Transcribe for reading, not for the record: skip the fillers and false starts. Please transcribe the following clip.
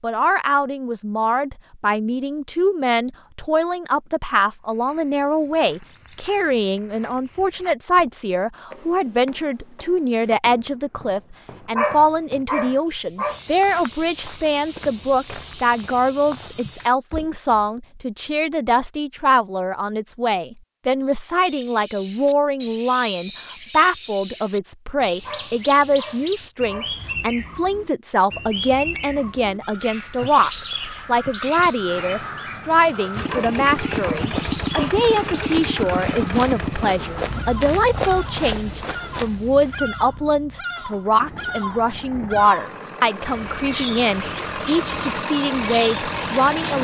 but our outing was marred by meeting two men toiling up the path along a narrow way, carrying an unfortunate sightseer who had ventured too near the edge of the cliff and fallen into the ocean. There a bridge spans the brook that gargles its elfling song to cheer the dusty traveler on its way. Then, reciting like a roaring lion, baffled of its prey, it gathers new strength and flings itself again and again against the rocks, like a gladiator striving for the mastery. A day at the seashore is one of pleasure, a delightful change from woods and uplands to rocks and rushing waters. I'd come creeping in, each succeeding wave running